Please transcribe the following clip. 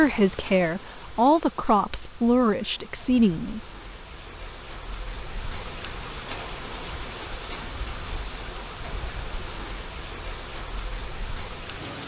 Under his care, all the crops flourished exceedingly.